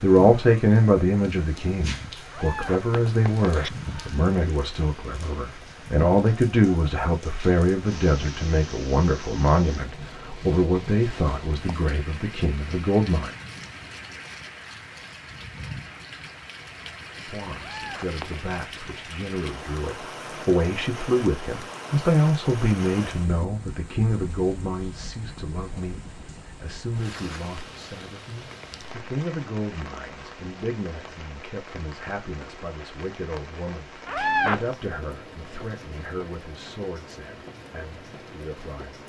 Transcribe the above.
They were all taken in by the image of the king, for clever as they were, the mermaid was still cleverer, and all they could do was to help the fairy of the desert to make a wonderful monument over what they thought was the grave of the king of the gold mine. Swans instead of the bats which generally drew it. Away she flew with him. Must I also be made to know that the king of the gold mine ceased to love me as soon as he lost sight of me? The king of the gold mines, indignant at being kept from his happiness by this wicked old woman, went up to her and threatening her with his sword said, and he replied,